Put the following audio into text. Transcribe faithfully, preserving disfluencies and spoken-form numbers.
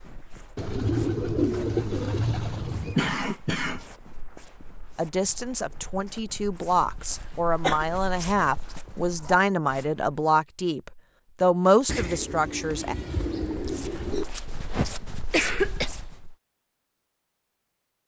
A distance of twenty-two blocks, or a mile and a half, was dynamited a block deep, though most of the structures